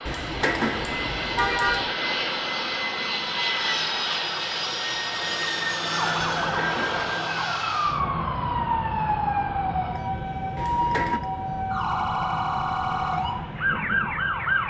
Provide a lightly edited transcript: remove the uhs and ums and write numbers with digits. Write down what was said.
(no speech)